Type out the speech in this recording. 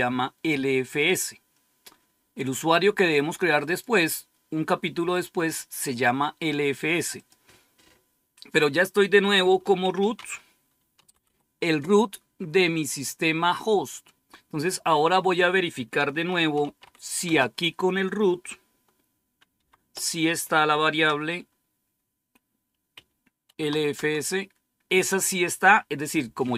llama LFS. El usuario que debemos crear después, un capítulo después, se llama LFS. Pero ya estoy de nuevo como root, el root de mi sistema host. Entonces ahora voy a verificar de nuevo si aquí con el root, si está la variable LFS. Esa sí está, es decir, como